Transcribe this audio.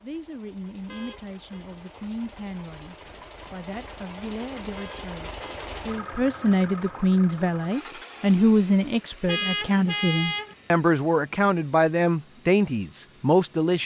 These are written in imitation of the Queen's handwriting by that of Villers de Rétaux, who personated the Queen's valet and who was an expert at counterfeiting. Members were accounted by them dainties, most delicious.